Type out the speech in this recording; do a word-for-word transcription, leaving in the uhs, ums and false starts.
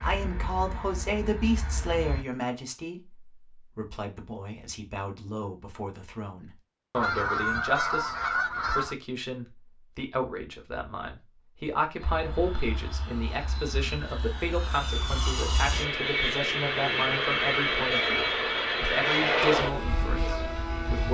"I am called José the Beast Slayer, your Majesty," replied the boy as he bowed low before the throne. Over the injustice, the persecution, the outrage of that mine, he occupied whole pages in the exposition of the fatal consequences attaching to the possession of that mine from every point of view, with every dismal inference, with